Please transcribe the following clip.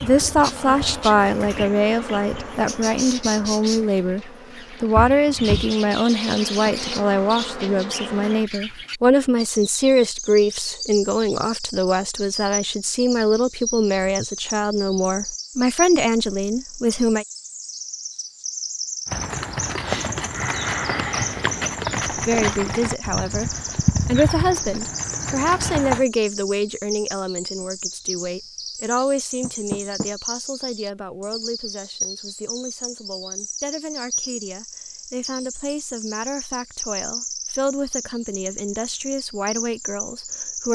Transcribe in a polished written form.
This thought flashed by like a ray of light that brightened my homely labor. The water is making my own hands white while I wash the robes of my neighbor. One of my sincerest griefs in going off to the West was that I should see my little pupil Mary as a child no more. My friend Angeline, with whom I very brief visit, however, and with a husband. Perhaps I never gave the wage-earning element in work its due weight. It always seemed to me that the apostles' idea about worldly possessions was the only sensible one. Instead of an Arcadia, they found a place of matter-of-fact toil, filled with a company of industrious, wide-awake girls, who